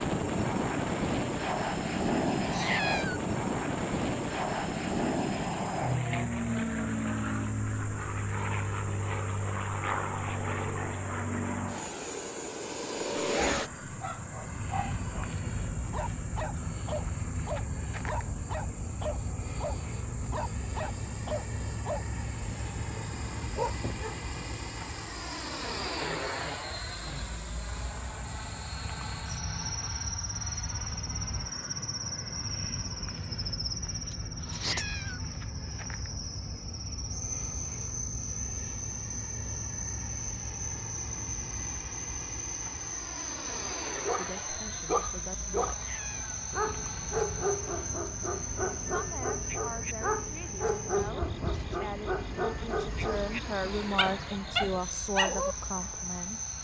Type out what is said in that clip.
The destination I forgot to mention. Some eggs are very pretty, she added, hoping to turn her remark into a sort of a compliment.